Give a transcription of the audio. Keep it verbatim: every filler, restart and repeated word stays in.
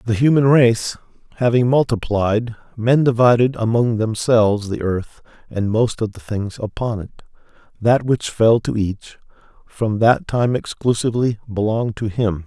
The human race, having multiplied, men divided among themselves the earth and most of the things upon it. That which fell to each, from that time exclusively belonged to him.